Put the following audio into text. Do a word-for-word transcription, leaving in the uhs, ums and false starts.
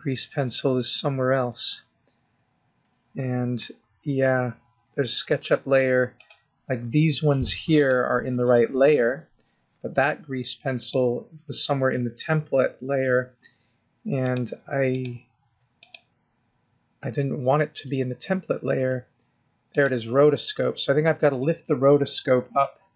grease pencil is somewhere else. And yeah, there's SketchUp layer. Like these ones here are in the right layer, but that grease pencil was somewhere in the template layer, and I I didn't want it to be in the template layer. There it is, rotoscope. So I think I've got to lift the rotoscope up